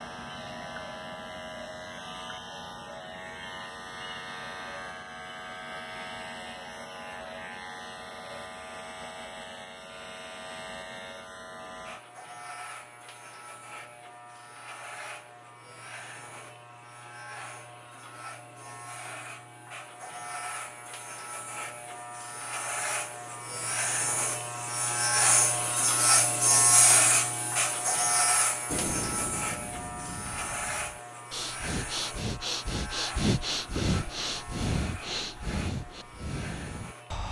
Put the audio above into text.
(no speech)